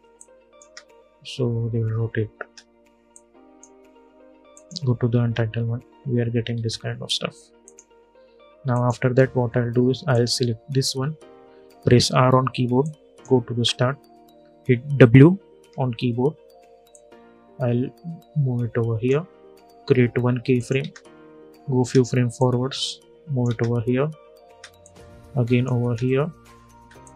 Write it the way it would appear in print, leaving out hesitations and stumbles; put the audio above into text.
So they will rotate. Go to the entitlement. We are getting this kind of stuff. Now after that, what I'll do is I'll select this one, press R on keyboard, go to the start, hit W on keyboard. I'll move it over here, create one keyframe, go few frames forwards, move it over here, again over here,